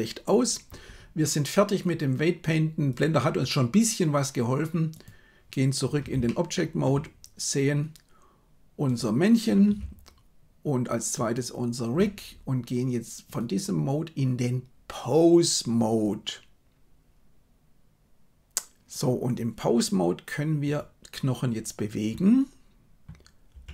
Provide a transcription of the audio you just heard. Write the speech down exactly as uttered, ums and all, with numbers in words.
Licht aus. Wir sind fertig mit dem Weight Painten. Blender hat uns schon ein bisschen was geholfen. Gehen zurück in den Object Mode, sehen unser Männchen und als zweites unser Rig und gehen jetzt von diesem Mode in den Pose Mode. So, und im Pose Mode können wir Knochen jetzt bewegen.